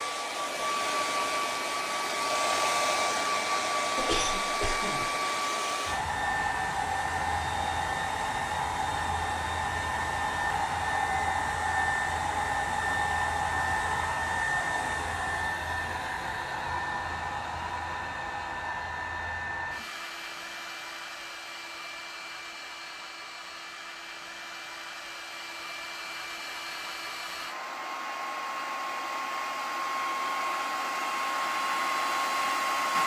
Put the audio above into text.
(no speech)